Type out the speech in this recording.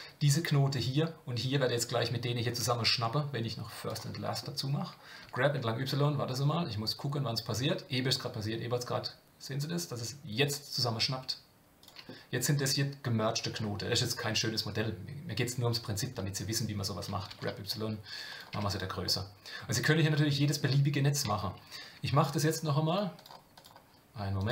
Diese Knote hier und hier werde jetzt gleich mit denen hier zusammen schnappen, wenn ich noch First and Last dazu mache. Grab entlang Y, warte Sie mal, ich muss gucken, wann es passiert. E ist gerade passiert, E wird es gerade, sehen Sie das, dass es jetzt zusammen schnappt. Jetzt sind das hier gemergte Knoten. Das ist jetzt kein schönes Modell. Mir geht es nur ums Prinzip, damit Sie wissen, wie man sowas macht. Grab Y, machen wir es wieder größer. Und Sie können hier natürlich jedes beliebige Netz machen. Ich mache das jetzt noch einmal. Einen Moment.